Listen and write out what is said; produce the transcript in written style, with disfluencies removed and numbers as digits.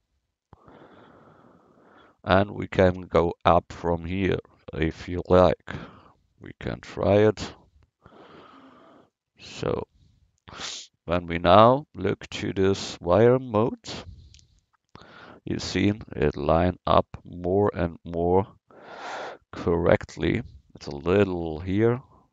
And we can go up from here if you like. We can try it. So when we now look to this wire mode, you see it line up more and more correctly. It's a little here,